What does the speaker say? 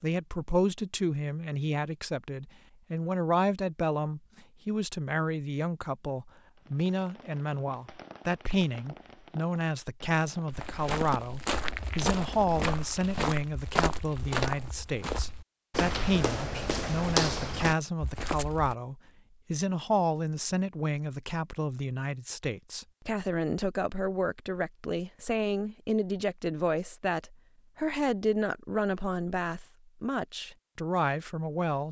They had proposed it to him, and he had accepted, and when arrived at Belem he was to marry the young couple, Minna and Manuel. That painting, known as the Chasm of the Colorado, is in a hall in the Senate wing of the Capitol of the United States. That painting, known as the Chasm of the Colorado, is in a hall in the Senate wing of the Capitol of the United States. Catherine took up her work directly, saying in a dejected voice that her head did not run upon Bath much. Derived from a well